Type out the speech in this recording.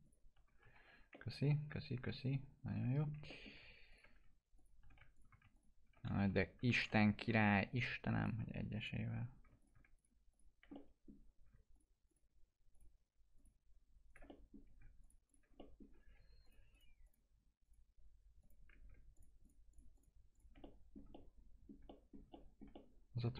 Köszi. Nagyon jó. De Isten király, Istenem, hogy egyesével. Az ott